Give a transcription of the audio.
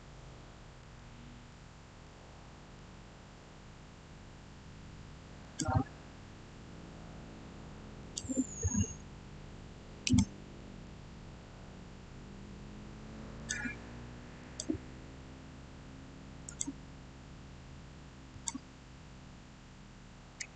(no speech)